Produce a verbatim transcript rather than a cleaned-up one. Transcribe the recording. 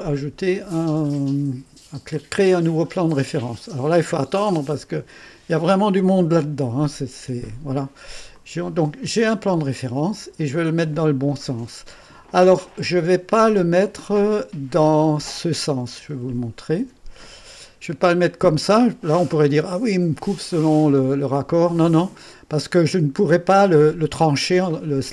ajouter un, un, créer un nouveau plan de référence. Alors là, il faut attendre parce qu'il y a vraiment du monde là-dedans. Hein, c'est, c'est, voilà. Donc j'ai un plan de référence et je vais le mettre dans le bon sens. Alors je ne vais pas le mettre dans ce sens, je vais vous le montrer. Je ne vais pas le mettre comme ça. Là on pourrait dire, ah oui, il me coupe selon le, le raccord. Non, non, parce que je ne pourrais pas le, le trancher, le